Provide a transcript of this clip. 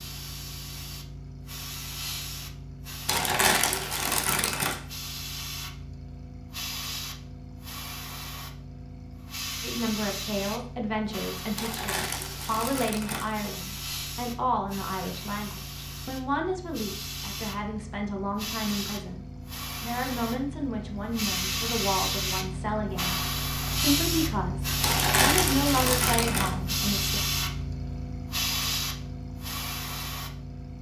Number of tales, adventures, and histories, all relating to Ireland, and all in the Irish language. When one is released after having spent a long time in prison, there are moments in which one yearns for the walls of one's cell again, simply because one is no longer quite at home in the